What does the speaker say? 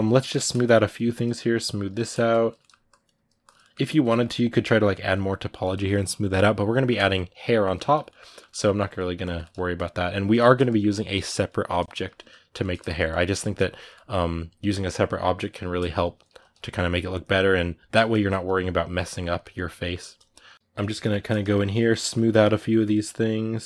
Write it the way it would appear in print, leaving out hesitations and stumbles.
Let's just smooth out a few things here. Smooth this out. If you wanted to, you could try to like add more topology here and smooth that out, but we're going to be adding hair on top, so I'm not really going to worry about that. And we are going to be using a separate object to make the hair. I just think that using a separate object can really help to kind of make it look better, and that way you're not worrying about messing up your face. I'm just going to kind of go in here, smooth out a few of these things.